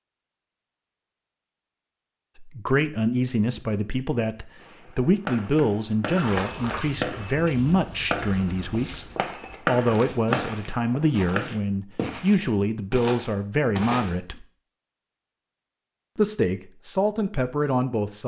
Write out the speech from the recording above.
great uneasiness by the people that the weekly bills in general increased very much during these weeks, although it was at a time of the year when usually the bills are very moderate. The steak, salt and pepper it on both sides.